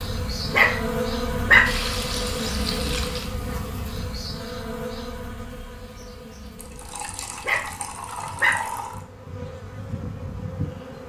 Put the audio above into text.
(no speech)